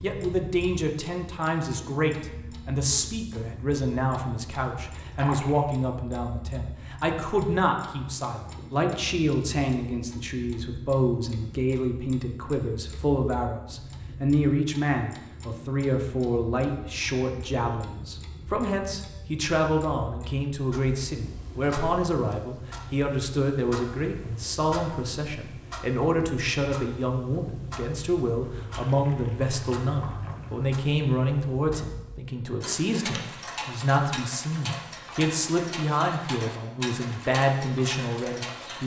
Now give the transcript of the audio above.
yet with a danger 10 times as great, and the speaker had risen now from his couch and was walking up and down the tent. I could not keep silent. Light shields hang against the trees with bows and gaily painted quivers full of arrows, and near each man are 3 or 4 light, short javelins. From hence he travelled on and came to a great city, where upon his arrival he understood there was a great and solemn procession in order to shut up a young woman against her will among the Vestal None. But when they came running towards him, thinking to have seized him, he was not to be seen. He had slipped behind Furibon, who was in bad condition already.